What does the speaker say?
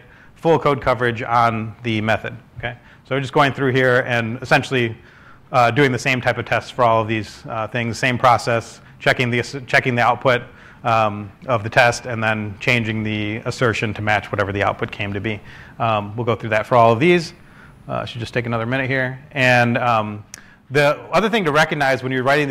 full code coverage on the method. Okay? So we're just going through here and essentially doing the same type of tests for all of these things, same process, checking the output of the test, and then changing the assertion to match whatever the output came to be. We'll go through that for all of these. Should just take another minute here. And the other thing to recognize when you're writing